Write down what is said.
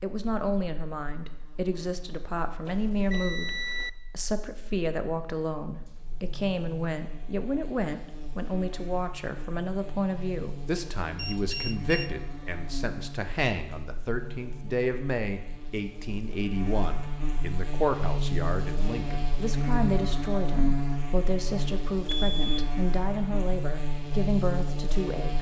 It was not only in her mind; it existed apart from any mere mood, a separate fear that walked alone. It came and went, yet when it went only to watch her from another point of view. This time he was convicted and sentenced to hang on the 13th day of May, 1881, in the courthouse yard in Lincoln. This crime they destroyed him, while their sister proved pregnant and died in her labor, giving birth to 2 eggs.